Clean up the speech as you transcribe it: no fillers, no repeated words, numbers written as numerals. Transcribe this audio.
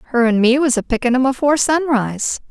Her and me was a pickin' 'em afore sunrise.